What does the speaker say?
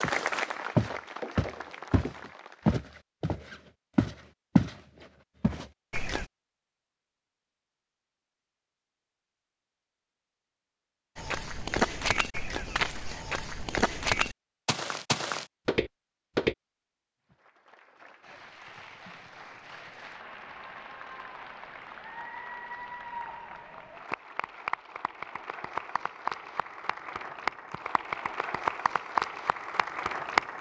(no speech)